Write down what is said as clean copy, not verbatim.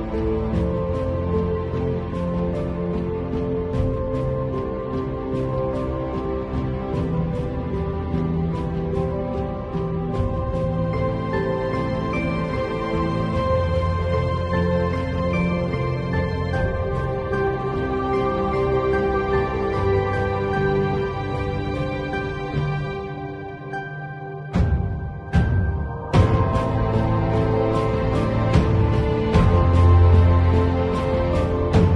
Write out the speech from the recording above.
(no speech)